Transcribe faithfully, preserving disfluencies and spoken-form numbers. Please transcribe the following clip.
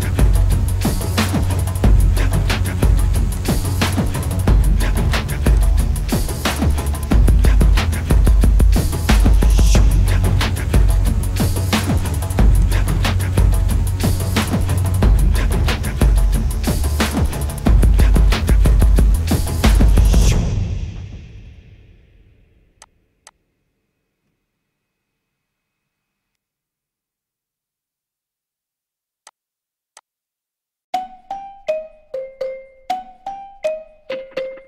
(no speech)